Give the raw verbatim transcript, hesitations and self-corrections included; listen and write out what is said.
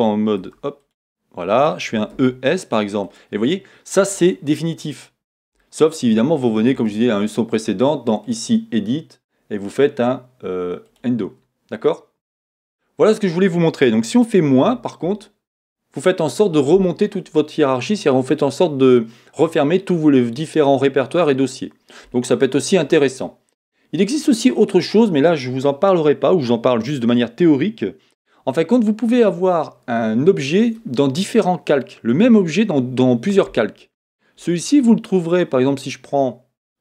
en mode, hop, voilà, je fais un E S par exemple. Et vous voyez, ça c'est définitif. Sauf si évidemment vous venez, comme je disais à une leçon précédente, dans ici Edit, et vous faites un euh, Endo. D'accord? Voilà ce que je voulais vous montrer. Donc si on fait moins, par contre, vous faites en sorte de remonter toute votre hiérarchie, c'est-à-dire vous faites en sorte de refermer tous vos différents répertoires et dossiers. Donc ça peut être aussi intéressant. Il existe aussi autre chose, mais là je ne vous en parlerai pas, ou j'en parle juste de manière théorique. En fin de compte, vous pouvez avoir un objet dans différents calques, le même objet dans, dans plusieurs calques. Celui-ci, vous le trouverez, par exemple, si je prends